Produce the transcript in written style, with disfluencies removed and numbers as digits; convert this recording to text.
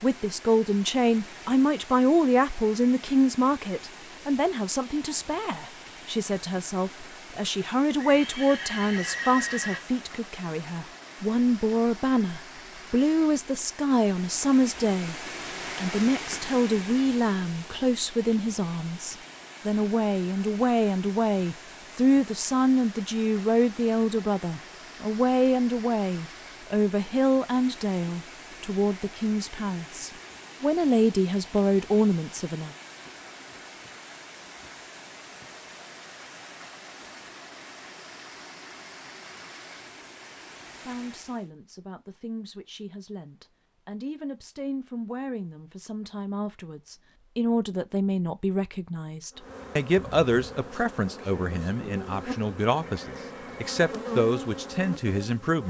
With this golden chain, I might buy all the apples in the king's market, and then have something to spare," she said to herself, as she hurried away toward town as fast as her feet could carry her. One bore a banner, blue as the sky on a summer's day, and the next held a wee lamb close within his arms. Then away and away and away, through the sun and the dew rode the elder brother, away and away, over hill and dale, toward the king's palace. When a lady has borrowed ornaments of another, found silence about the things which she has lent, and even abstain from wearing them for some time afterwards, in order that they may not be recognized. They give others a preference over him in optional good offices, except those which tend to his improvement.